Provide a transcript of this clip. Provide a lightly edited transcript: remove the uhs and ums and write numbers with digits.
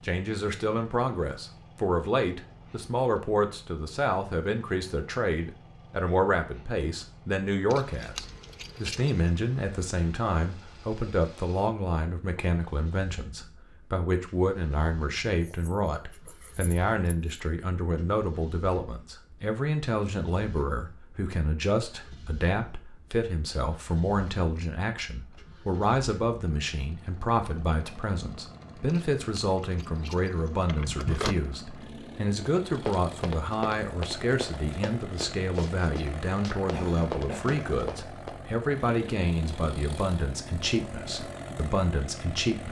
Changes are still in progress, for of late, the smaller ports to the south have increased their trade at a more rapid pace than New York has. The steam engine, at the same time, opened up the long line of mechanical inventions, by which wood and iron were shaped and wrought, and the iron industry underwent notable developments. Every intelligent laborer who can adjust, adapt, fit himself for more intelligent action will rise above the machine and profit by its presence. Benefits resulting from greater abundance are diffused, and as goods are brought from the high or scarcity end of the scale of value down toward the level of free goods, everybody gains by the abundance and cheapness.